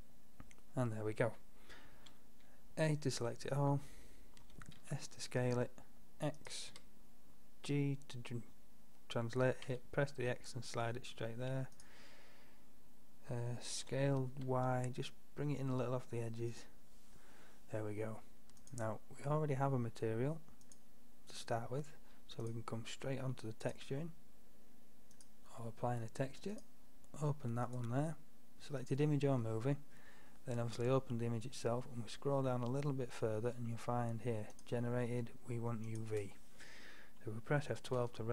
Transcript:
And there we go. A to select it all, S to scale it, X, G to translate it, press the X and slide it straight there. Scale Y, just bring it in a little off the edges. There we go. Now we already have a material to start with, so we can come straight onto the texturing, or applying a texture. Open that one there, selected image or movie, then obviously open the image itself, and we scroll down a little bit further and you'll find here generated, we want UV. So we press F12 to